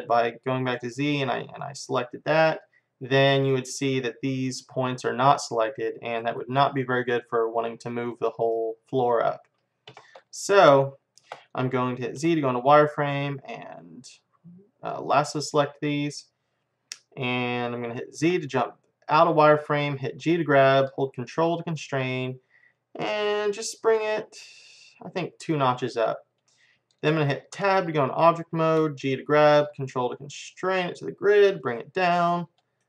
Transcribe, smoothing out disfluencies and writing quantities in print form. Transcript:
by going back to Z and I selected that, then you would see that these points are not selected, and that would not be very good for wanting to move the whole floor up. So I'm going to hit Z to go into wireframe and lasso select these, and I'm going to hit Z to jump out of wireframe, hit G to grab, hold Control to constrain, and just bring it, I think, 2 notches up. Then I'm going to hit Tab to go in object mode, G to grab, Control to constrain it to the grid, bring it down,